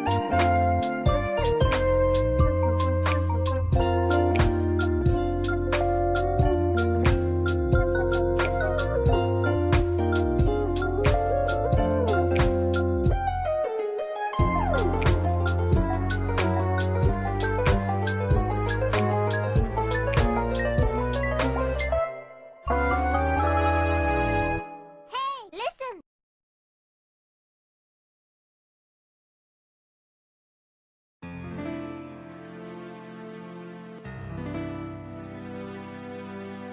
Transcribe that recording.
(no speech)